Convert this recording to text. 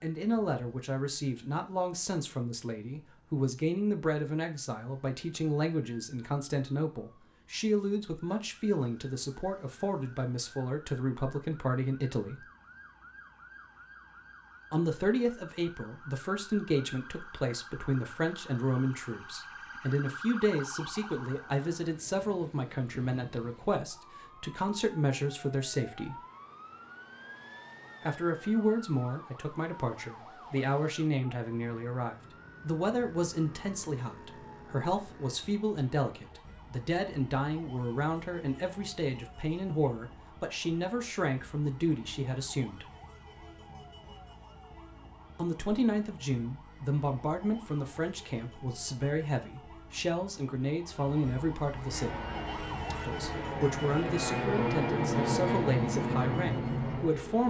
And in a letter which I received not long since from this lady, who was gaining the bread of an exile by teaching languages in Constantinople, she alludes with much feeling to the support afforded by Miss Fuller to the Republican party in Italy. On the 30th of April the first engagement took place between the French and Roman troops, and in a few days subsequently I visited several of my countrymen at their request, to concert measures for their safety. After a few words more, I took my departure, the hour she named having nearly arrived. The weather was intensely hot, her health was feeble and delicate, the dead and dying were around her in every stage of pain and horror, but she never shrank from the duty she had assumed. On the 29th of June, the bombardment from the French camp was very heavy, shells and grenades falling in every part of the city, which were under the superintendence of several ladies of high rank, who had formed